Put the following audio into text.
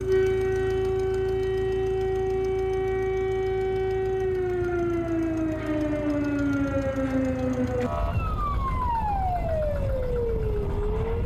(no speech)